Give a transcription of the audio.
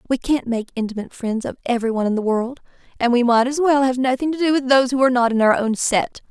We can't make intimate friends of everyone in the world, and we might as well have nothing to do with those who are not in our own set.